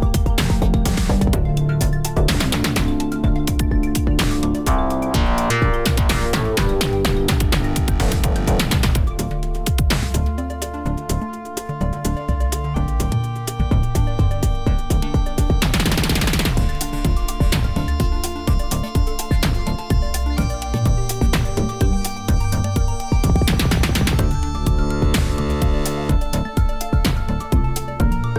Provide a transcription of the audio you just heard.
(no speech)